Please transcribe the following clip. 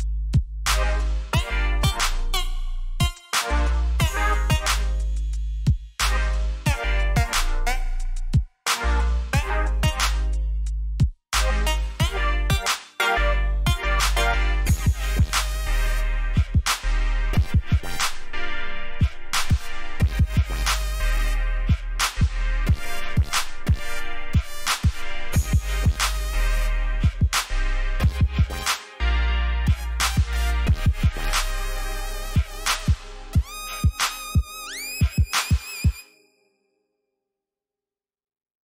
(no speech)